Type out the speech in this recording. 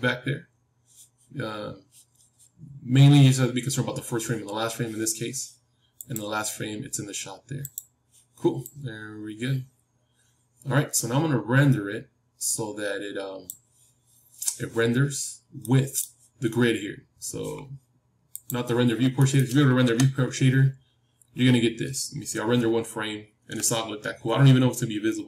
back there. Mainly, you have to be concerned about the first frame and the last frame in this case. In the last frame, it's in the shot there. Cool. There we go. All right. So now I'm going to render it so that it renders with the grid here. So not the render viewport shader. If you go to render viewport shader, you're going to get this. Let me see. I'll render one frame, and it's not going to look that cool. I don't even know if it's going to be visible